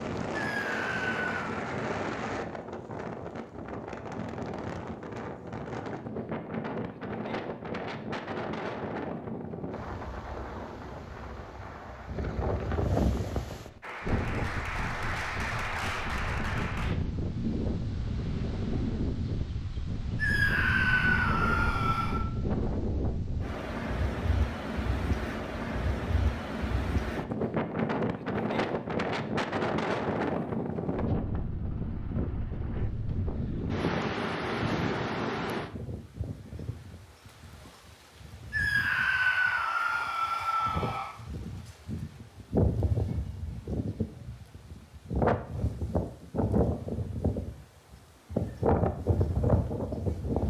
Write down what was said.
(no speech)